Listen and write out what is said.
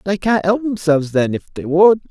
They can't help themselves then if they would.